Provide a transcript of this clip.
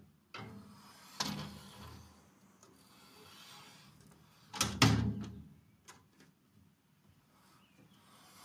(no speech)